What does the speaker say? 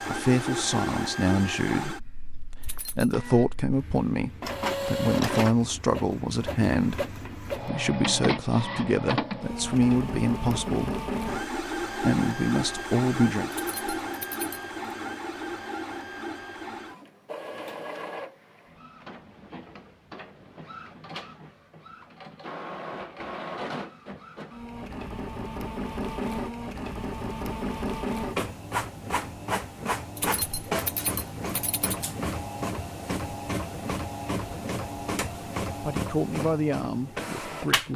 A fearful silence now ensued, and the thought came upon me that when the final struggle was at hand, we should be so clasped together that swimming would be impossible, and we must all be drowned. But he caught me by the arm with grip